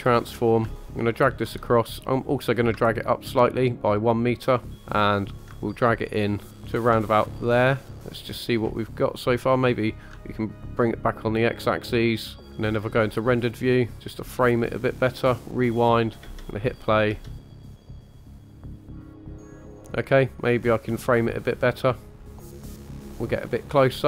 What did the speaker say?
transform. I'm going to drag this across. I'm also going to drag it up slightly by 1 meter, and we'll drag it in to around about there. Let's just see what we've got so far. Maybe we can bring it back on the x-axis, and then if I go into rendered view, just to frame it a bit better, rewind, I'm going to hit play. Okay, maybe I can frame it a bit better. We'll get a bit closer.